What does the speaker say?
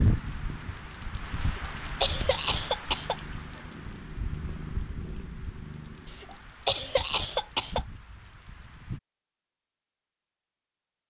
(no speech)